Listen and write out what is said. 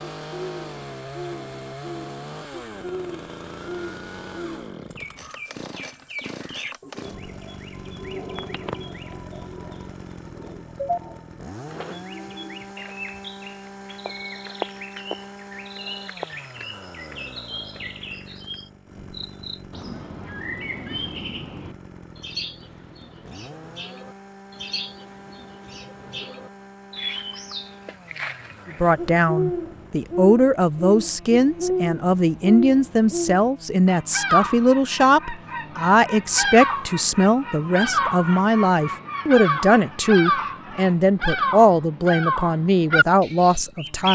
Brought down. The odor of those skins and of the Indians themselves in that stuffy little shop, I expect to smell the rest of my life. He would have done it too, and then put all the blame upon me without loss of time.